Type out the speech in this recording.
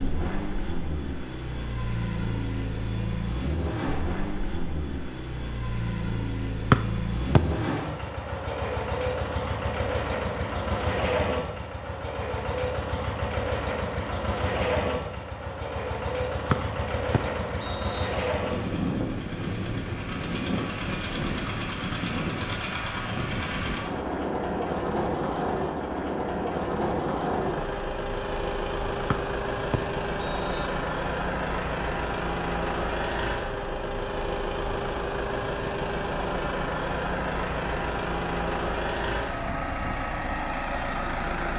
(no speech)